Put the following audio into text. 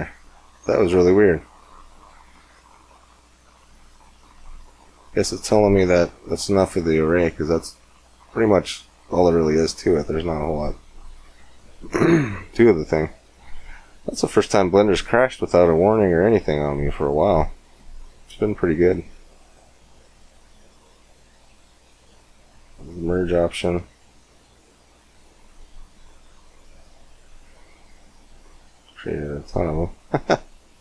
That was really weird. Guess it's telling me that that's enough of the array, because that's pretty much all there really is to it. There's not a whole lot to the thing. That's the first time Blender's crashed without a warning or anything on me for a while. It's been pretty good. Merge option. Created a ton of them.